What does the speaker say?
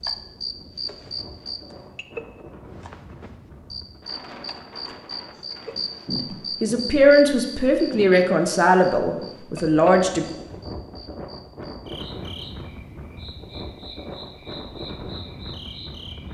His appearance was perfectly reconcilable with a large degree.